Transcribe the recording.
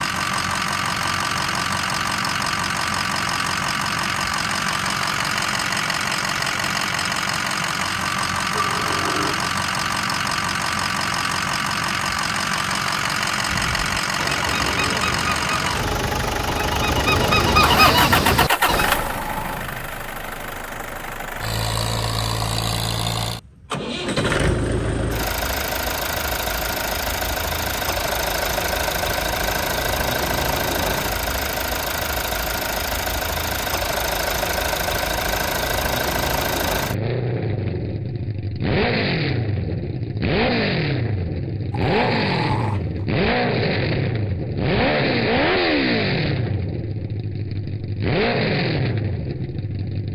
(no speech)